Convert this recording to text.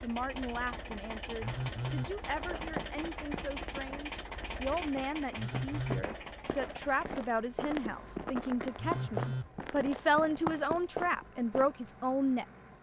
The marten laughed and answered, "Did you ever hear anything so strange? The old man that you see here set traps about his hen house, thinking to catch me, but he fell into his own trap and broke his own neck.